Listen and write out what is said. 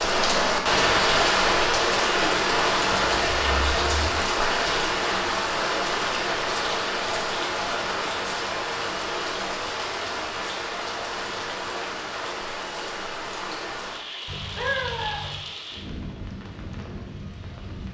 (no speech)